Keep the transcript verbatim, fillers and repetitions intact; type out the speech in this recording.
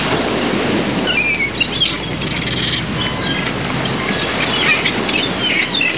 (no speech)